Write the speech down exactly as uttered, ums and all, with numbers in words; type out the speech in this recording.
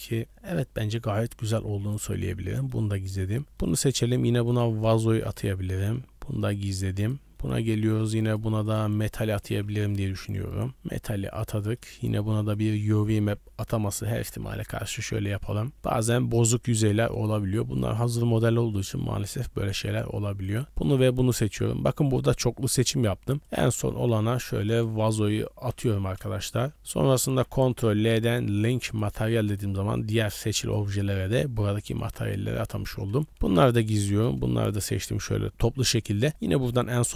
ki evet bence gayet güzel olduğunu söyleyebilirim. Bunu da gizledim. Bunu seçelim. Yine buna vazoyu atayabilirim. Bunu da gizledim. Buna geliyoruz. Yine buna da metal atayabilirim diye düşünüyorum. Metali atadık. Yine buna da bir U V map ataması her ihtimale karşı şöyle yapalım. Bazen bozuk yüzeyler olabiliyor. Bunlar hazır model olduğu için maalesef böyle şeyler olabiliyor. Bunu ve bunu seçiyorum. Bakın burada çoklu seçim yaptım. En son olana şöyle vazoyu atıyorum arkadaşlar. Sonrasında Ctrl L'den Link Materyal dediğim zaman diğer seçili objelere de buradaki materyalleri atamış oldum. Bunları da gizliyorum. Bunları da seçtim şöyle toplu şekilde. Yine buradan en son